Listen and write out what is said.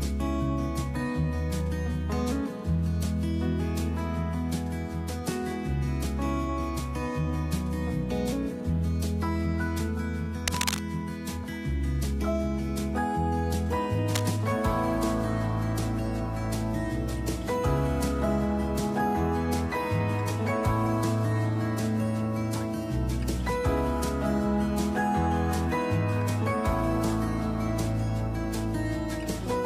(no speech)